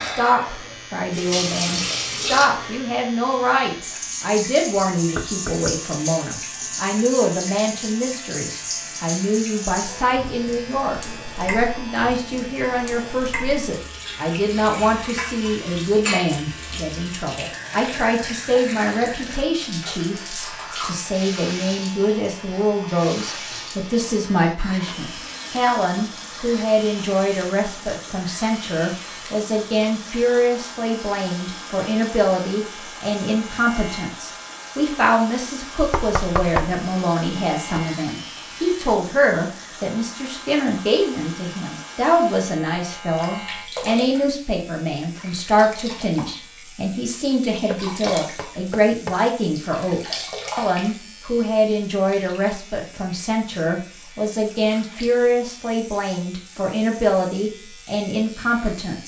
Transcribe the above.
"Stop!" cried the old man. "Stop! You have no right. I did warn you to keep away from Mona. I knew of the mansion mysteries. I knew you by sight in New York. I recognized you here on your first visit. I did not want to see a good man get in trouble. I tried to save my reputation, Chief, to save a name good as the world goes. But this is my punishment." Helen, who had enjoyed a respite from censure, was again furiously blamed for inability and incompetence. "We found Mrs. Cook was aware that Maloney had some of them. He told her that Mr. Skinner gave them to him. Dowd was a nice fellow and a newspaper man from start to finish, and he seemed to have developed a great liking for Oakes." Helen, who had enjoyed a respite from censure, was again furiously blamed for inability and incompetence.